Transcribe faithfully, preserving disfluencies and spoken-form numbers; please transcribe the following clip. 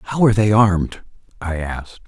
"How are they armed?" I asked.